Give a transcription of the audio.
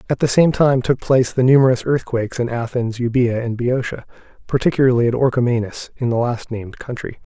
At the same time took place the numerous earthquakes in Athens, Euboea, and Boeotia, particularly at Orchomenus, in the last named country.